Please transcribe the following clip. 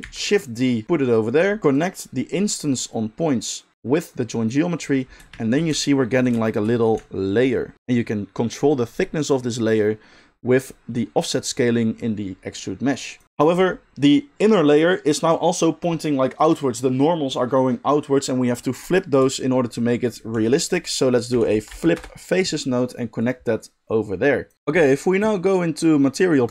Shift D, put it over there, connect the instance on points with the joint geometry, and then you see we're getting like a little layer. And you can control the thickness of this layer with the offset scaling in the extrude mesh. However, the inner layer is now also pointing like outwards. The normals are going outwards and we have to flip those in order to make it realistic. So let's do a flip faces node and connect that over there. Okay, if we now go into material